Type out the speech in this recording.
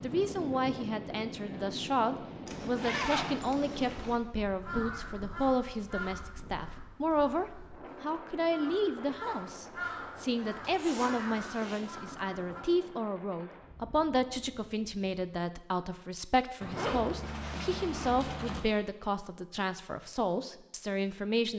The reason why he had entered the shop was that Pushkin only kept one pair of boots for the whole of his domestic staff. Moreover, how could I leave the house, seeing that every one of my servants is either a thief or a rogue? Upon that, Chichikov intimated that, out of respect for his host, he himself would bear the cost of the transfer of souls. Necessary information